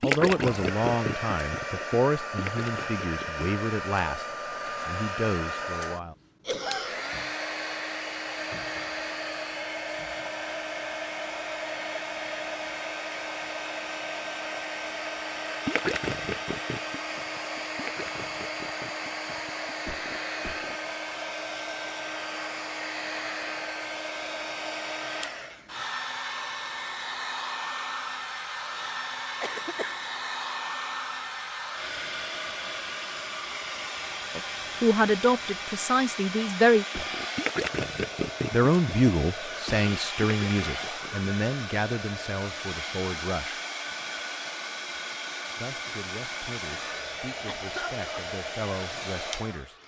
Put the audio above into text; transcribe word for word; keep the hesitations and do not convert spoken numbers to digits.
Although it was a long time, the forest and human figures wavered at last, and he dozed for a while. Who had adopted precisely these very... Their own bugle sang stirring music, and the men gathered themselves for the forward rush. Thus did West Pointers speak with respect of their fellow West Pointers.